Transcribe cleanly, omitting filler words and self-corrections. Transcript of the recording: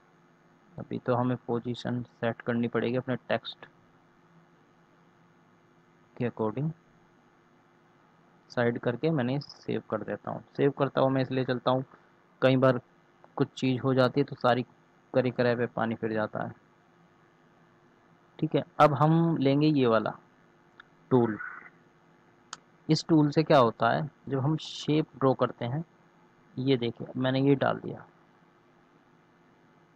अभी तो हमें पोजीशन सेट करनी पड़ेगी अपने टेक्स्ट के अकॉर्डिंग। साइड करके मैंने सेव कर देता हूँ। सेव करता हूँ मैं इसलिए चलता हूँ, कई बार कुछ चीज़ हो जाती है तो सारी करे करे पे पानी फिर जाता है। ठीक है, अब हम लेंगे ये वाला टूल। इस टूल से क्या होता है, जब हम शेप ड्रॉ करते हैं, ये देखिए मैंने ये डाल दिया,